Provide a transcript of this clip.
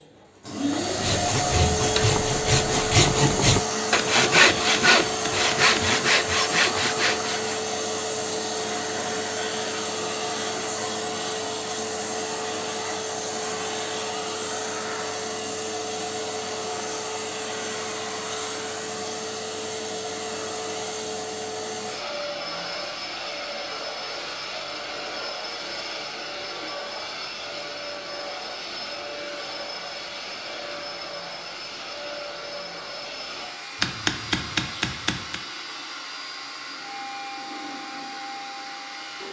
(no speech)